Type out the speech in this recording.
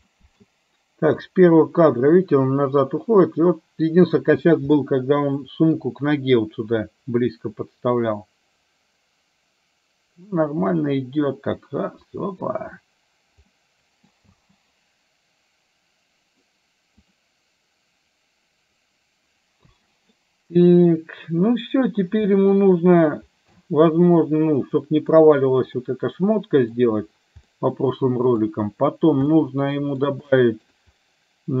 Так, с первого кадра, видите, он назад уходит. И вот единственный косяк был, когда он сумку к ноге вот сюда близко подставлял. Нормально идет так. Раз, опа. И, ну все, теперь ему нужно, возможно, ну, чтобы не проваливалась вот эта шмотка сделать по прошлым роликам. Потом нужно ему добавить